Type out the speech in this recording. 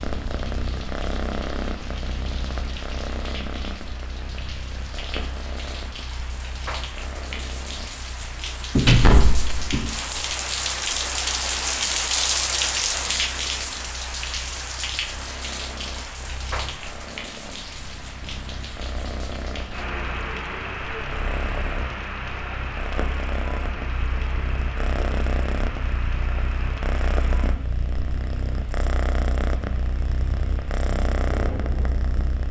(no speech)